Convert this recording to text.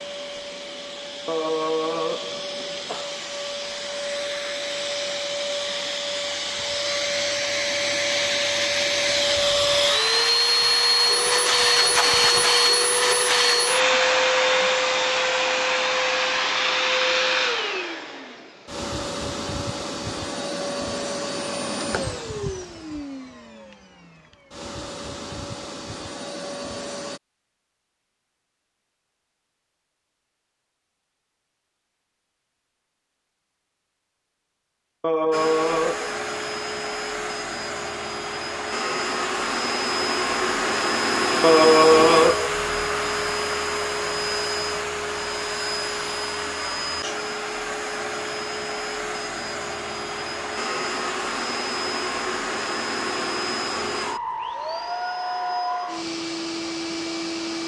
(no speech)